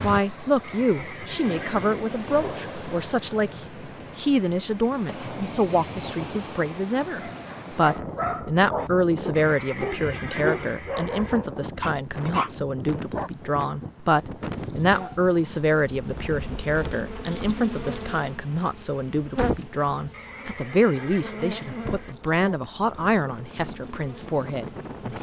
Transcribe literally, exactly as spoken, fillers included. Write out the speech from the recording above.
Why, look, you, she may cover it with a brooch, or such like heathenish adornment, and so walk the streets as brave as ever. But, in that early severity of the Puritan character, an inference of this kind could not so indubitably be drawn. But, in that early severity of the Puritan character, an inference of this kind could not so indubitably be drawn. At the very least, they should have put the brand of a hot iron on Hester Prynne's forehead,